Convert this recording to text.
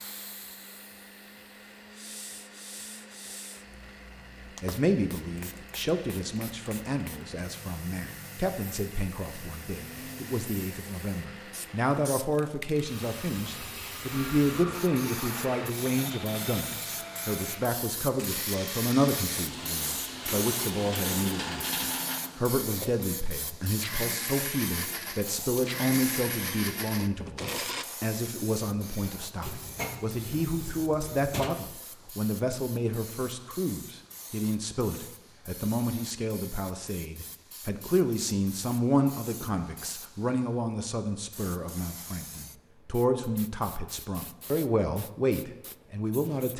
As may be believed, sheltered as much from animals as from man. Captain said Pencroft one day. It was the 8th of November. Now that our fortifications are finished, it would be a good thing if we tried the range of our guns. Herbert's back was covered with blood from another complete wound, by which the ball had immediately. Herbert was deadly pale, and his pulse so feeble that Spilett only felt it beat at long intervals, as if it was on the point of stopping. Was it he who threw us that bottle when the vessel made her first cruise? Gideon Spilett, at the moment he scaled the palisade, had clearly seen some one of the convicts running along the southern spur of Mount Franklin, towards whom Top had sprung. Very well, wait, and we will not attempt